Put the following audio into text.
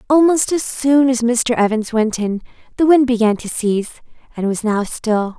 Almost as soon as Mr. Evans went in, the wind began to cease and was now still.